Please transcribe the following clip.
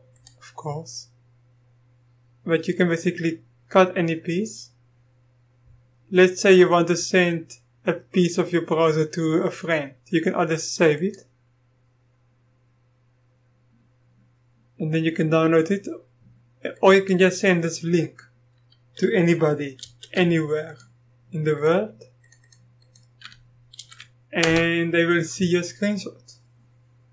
of course. But you can basically cut any piece. Let's say you want to send a piece of your browser to a friend. You can either save it, and then you can download it, or you can just send this link to anybody, anywhere in the world, and they will see your screenshot.